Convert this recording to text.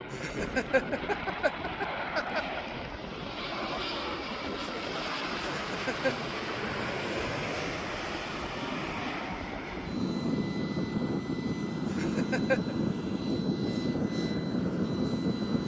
(no speech)